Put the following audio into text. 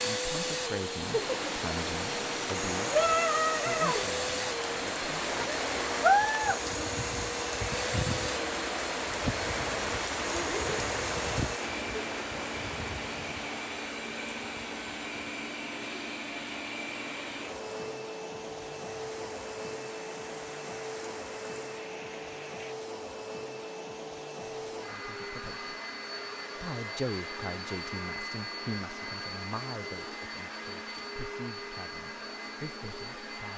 In point of rating, Parmesan, a B, or insulated, a 2.5. By Jove, cried J.T. Maston, he must have come from a mile away to look into the perceived cavern. This vision, by